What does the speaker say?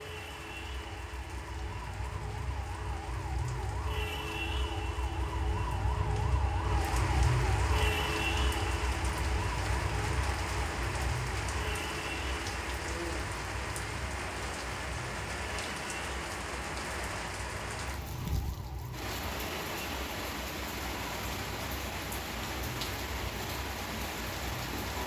(no speech)